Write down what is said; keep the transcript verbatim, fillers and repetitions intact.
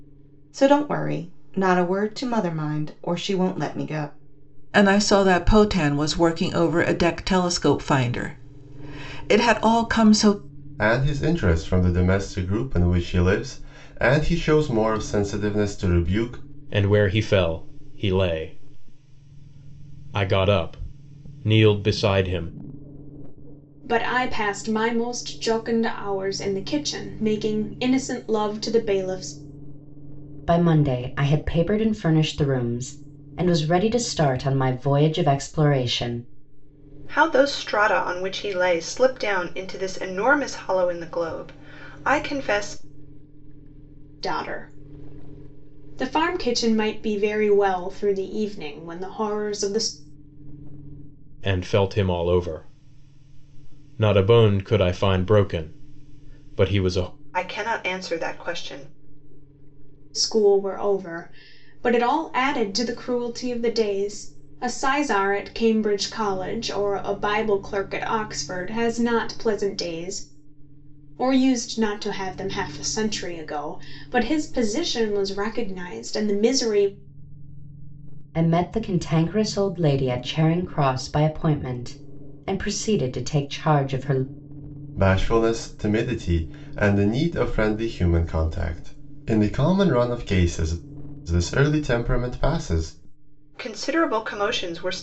So don't worry. Not a word to Mother, mind, or she won't let me go. And I saw that Potan was working over a deck telescope finder. It had all come so... And his interest from the domestic group in which he lives, and he shows more of sensitiveness to rebuke. And where he fell, he lay. I got up, kneeled beside him. But I passed my most jocund hours in the kitchen, making innocent love to the bailiffs. By Monday I had papered and furnished the rooms, and was ready to start on my voyage of exploration. How those strata on which he lay slipped down into this enormous hollow in the globe, I confess... Daughter. The farm kitchen might be very well through the evening when the horrors of the... And felt him all over. Not a bone could I find broken, but he was a... I cannot answer that question. School were over, but it all added to the cruelty of the days. A sizar at Cambridge College, or a Bible clerk at Oxford, has not pleasant days, or used not to have them half a century ago, but his position was recognized, and the misery... I met the cantankerous old lady at Charing Cross by appointment, and proceeded to take charge of her bashfulness, timidity, and the need of friendly human contact. In the common run of cases, this early temperament passes. Considerable commotions were